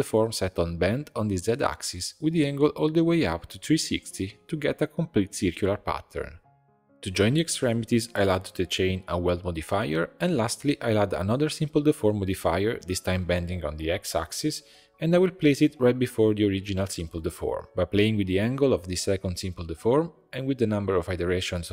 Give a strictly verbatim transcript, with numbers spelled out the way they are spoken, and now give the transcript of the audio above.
the form set on bend on the z-axis with the angle all the way up to three sixty to get a complete circular pattern. To join the extremities, I'll add to the chain a weld modifier, and lastly I'll add another simple deform modifier, this time bending on the x-axis, and I will place it right before the original simple deform. By playing with the angle of the second simple deform and with the number of iterations